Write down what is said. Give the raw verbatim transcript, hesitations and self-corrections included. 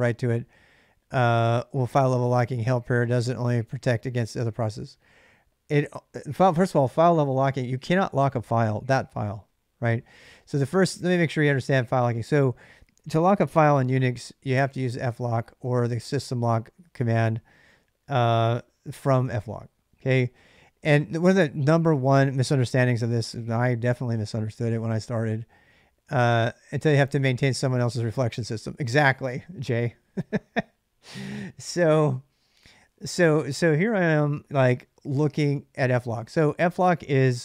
right to it. Uh, will file level locking help here? Does it only protect against other processes? It, first of all, file level locking, you cannot lock a file, that file, right? So the first, let me make sure you understand file locking. So to lock a file in Unix, you have to use flock or the system lock command uh, from flock, okay? And one of the number one misunderstandings of this, and I definitely misunderstood it when I started, uh, until you have to maintain someone else's reflection system. Exactly, Jay. so, so, so here I am, like, looking at flock. So flock is